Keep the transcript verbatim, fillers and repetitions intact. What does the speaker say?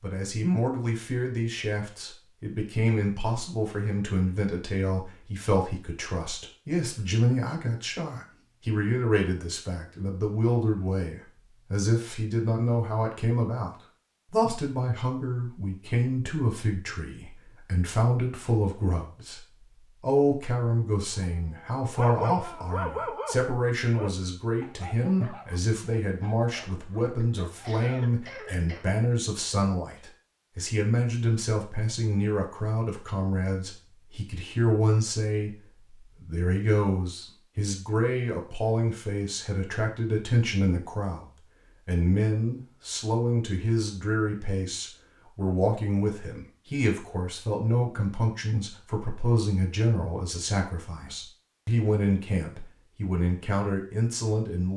But as he mortally feared these shafts, it became impossible for him to invent a tale he felt he could trust. Yes, Jiminy, I got shot. He reiterated this fact in a bewildered way, as if he did not know how it came about. Exhausted by hunger, we came to a fig tree, and found it full of grubs. Oh, Karam Gosain, how far off are you? Separation was as great to him as if they had marched with weapons of flame and banners of sunlight. As he imagined himself passing near a crowd of comrades, he could hear one say, "There he goes." His gray, appalling face had attracted attention in the crowd, and men, slowing to his dreary pace, were walking with him. He, of course, felt no compunctions for proposing a general as a sacrifice. He went in camp. He would encounter insolent and